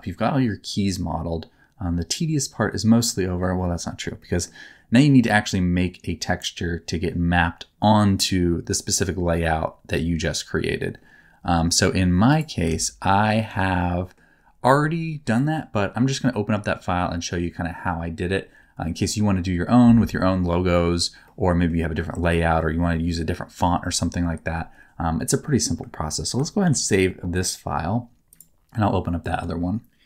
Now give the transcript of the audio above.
If you've got all your keys modeled, the tedious part is mostly over. Well, that's not true, because now you need to actually make a texture to get mapped onto the specific layout that you just created. So in my case, I have already done that, but I'm just going to open up that file and show you kind of how I did it in case you want to do your own with your own logos, or maybe you have a different layout, or you want to use a different font or something like that. It's a pretty simple process. So let's go ahead and save this file, and I'll open up that other one.